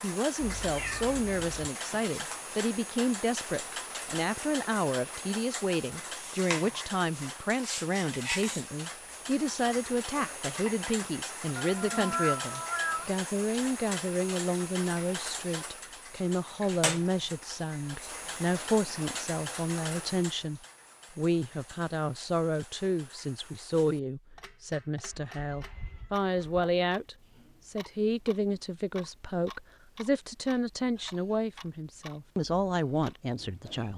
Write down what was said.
He was himself so nervous and excited that he became desperate, and after an hour of tedious waiting, during which time he pranced around impatiently, he decided to attack the hated Pinkies and rid the country of them. Gathering along the narrow street came a hollow, measured sound, now forcing itself on their attention. "We have had our sorrow too since we saw you," said Mr. Hale. "Fire's welly out," said he, giving it a vigorous poke, as if to turn attention away from himself. "That's all I want," answered the child.